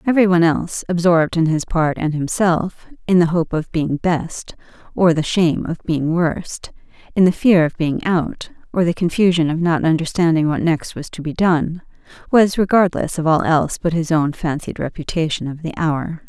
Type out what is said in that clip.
Everyone else, absorbed in his part and himself, in the hope of being best, or the shame of being worst, in the fear of being out, or the confusion of not understanding what next was to be done, was regardless of all else but his own fancied reputation of the hour.